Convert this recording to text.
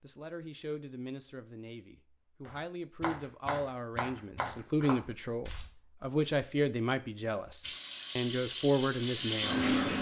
This letter he showed to the Minister of the Navy, who highly approved of all our arrangements, including the patrol, of which I feared they might be jealous, and goes forward in this manner.